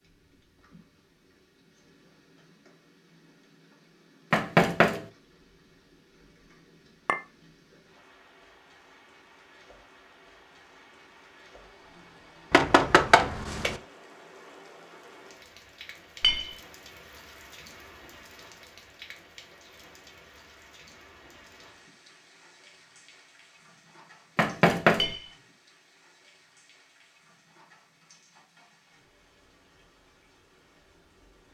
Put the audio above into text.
(no speech)